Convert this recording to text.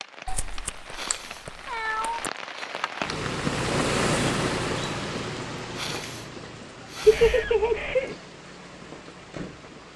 (no speech)